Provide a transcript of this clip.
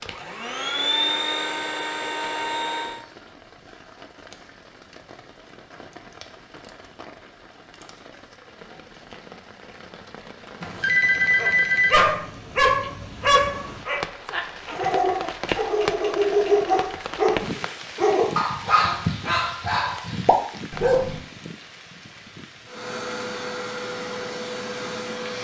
(no speech)